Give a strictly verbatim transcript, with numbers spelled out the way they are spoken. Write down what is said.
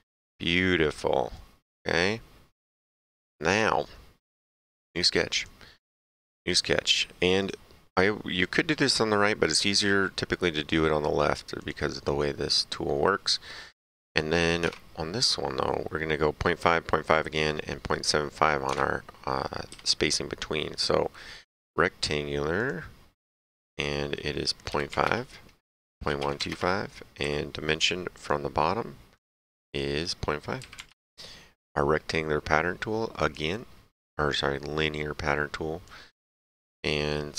Beautiful. Okay. Now, new sketch. New sketch. And I you could do this on the right, but it's easier typically to do it on the left because of the way this tool works. And then on this one though, we're going to go zero point five, zero point five again, and zero point seven five on our uh, spacing between. So rectangular, and it is zero point five, zero point one two five, and dimension from the bottom is zero point five. Our rectangular pattern tool again, or sorry, linear pattern tool, and